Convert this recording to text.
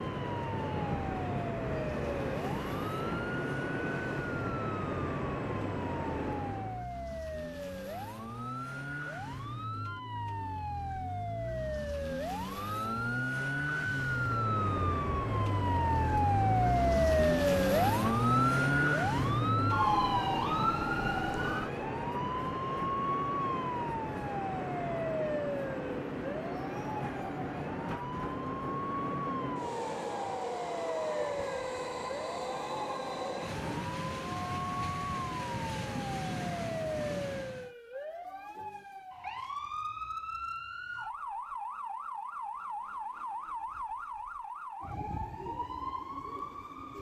(no speech)